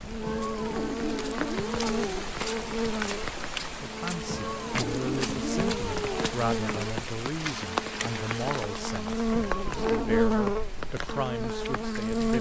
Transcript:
The fancy is a religious sentiment rather than of the reason and the moral sense. Therefore, the crimes which they attribute